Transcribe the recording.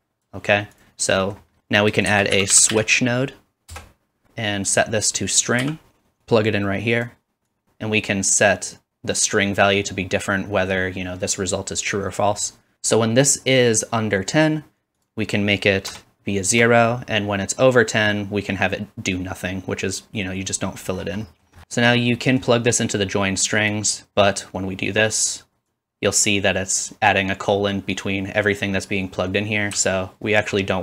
Okay, so now we can add a switch node and set this to string, plug it in right here, and we can set the string value to be different whether, you know, this result is true or false. So when this is under 10, we can make it be a 0, and when it's over 10, we can have it do nothing, which is, you know, you just don't fill it in. So now you can plug this into the join strings, but when we do this, you'll see that it's adding a colon between everything that's being plugged in here, so we actually don't